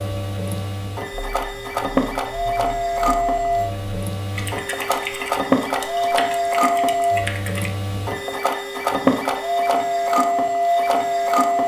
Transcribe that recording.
(no speech)